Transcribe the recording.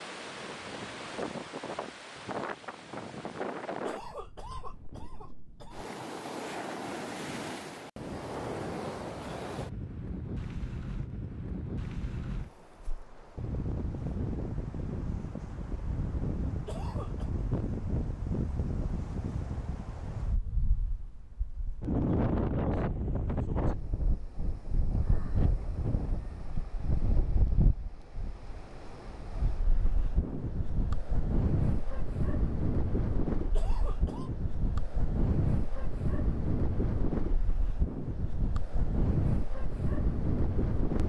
(no speech)